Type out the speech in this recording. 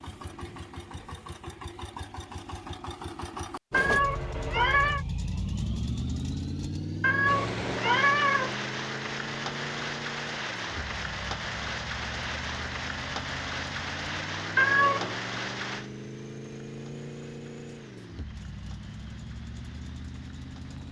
(no speech)